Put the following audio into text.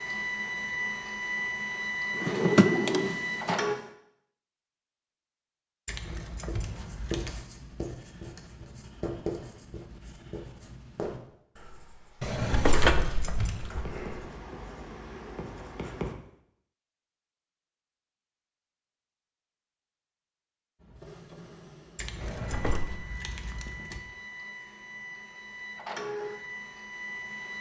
(no speech)